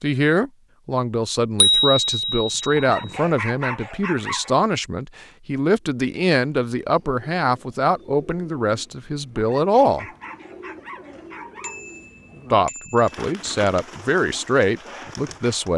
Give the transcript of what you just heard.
Do you hear?" Longbill suddenly thrust his bill straight out in front of him, and to Peter's astonishment, he lifted the end of the upper half without opening the rest of his bill at all. Stopped abruptly, sat up very straight, looked this way.